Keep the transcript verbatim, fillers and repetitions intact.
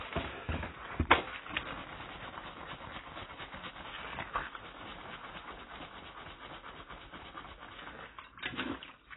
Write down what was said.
(no speech)